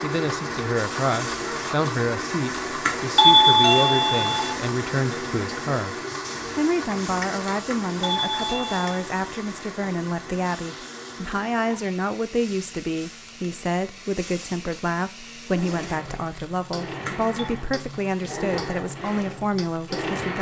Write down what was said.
He then assisted her across, found her a seat, received her bewildered thanks, and returned to his car. Henry Dunbar arrived in London a couple of hours after Mr. Vernon left the Abbey. "My eyes are not what they used to be," he said, with a good-tempered laugh, when he went back to Arthur Lovell. Balderby perfectly understood that it was only a formula which was regarded